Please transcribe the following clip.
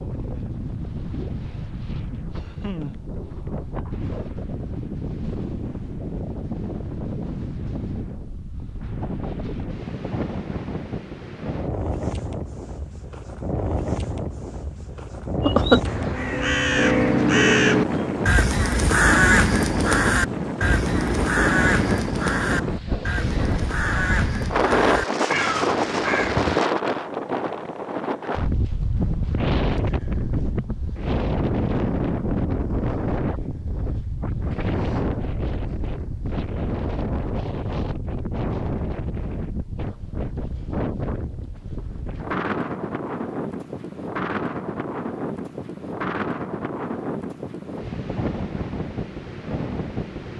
(no speech)